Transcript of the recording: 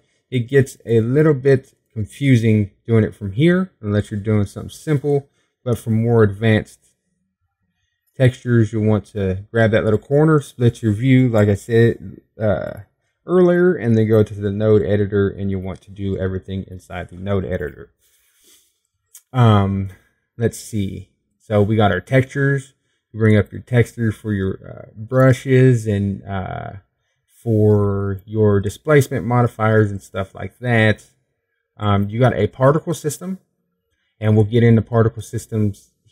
it gets a little bit confusing doing it from here, unless you're doing something simple. But for more advanced textures, you'll want to grab that little corner, split your view, like I said earlier, and then go to the node editor, and you'll want to do everything inside the node editor. Let's see. So we got our textures. You bring up your texture for your brushes and for your displacement modifiers and stuff like that. You got a particle system, and we'll get into particle systems